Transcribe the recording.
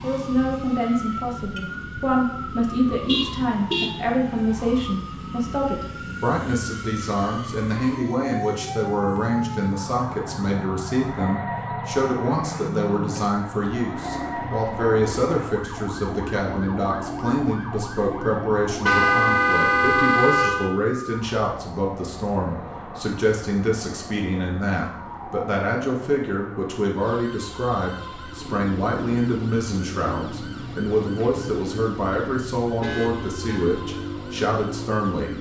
There is no condensing possible. One must either each time, at every conversation, or stop it. Brightness of these arms, and the handy way in which they were arranged in the sockets made to receive them, showed at once that they were designed for use, while various other fixtures of the cabin and docks plainly bespoke preparation for conflict. 50 voices were raised in shouts above the storm, suggesting this expedient and that, but that agile figure, which we have already described, sprang lightly into the mizzen shrouds, and with a voice that was heard by every soul on board the Sea Witch, shouted sternly,